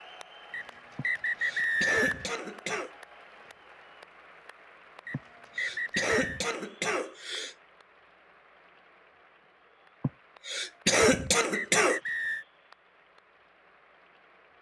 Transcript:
(no speech)